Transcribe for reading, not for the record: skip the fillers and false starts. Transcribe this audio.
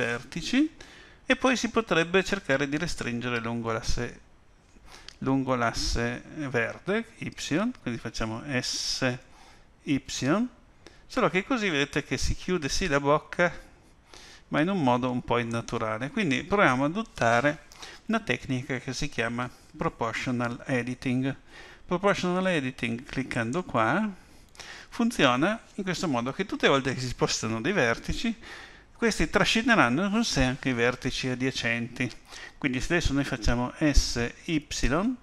vertici e poi si potrebbe cercare di restringere lungo l'asse verde, y, quindi facciamo SY, solo che così vedete che si chiude sì la bocca, ma in un modo un po' innaturale. Quindi proviamo ad adottare una tecnica che si chiama Proportional Editing. Proportional Editing, cliccando qua, funziona in questo modo che tutte le volte che si spostano dei vertici, questi trascineranno con sé anche i vertici adiacenti. Quindi se adesso noi facciamo SY,